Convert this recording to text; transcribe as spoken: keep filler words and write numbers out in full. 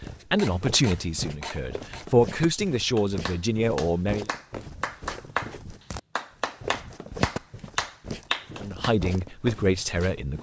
and an opportunity soon occurred for coasting the shores of Virginia or Maryland, hiding with great terror in the